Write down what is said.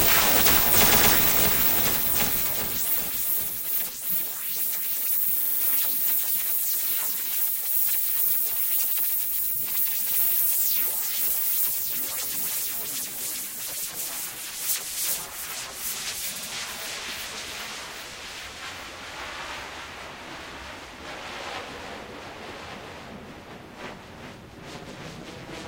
(no speech)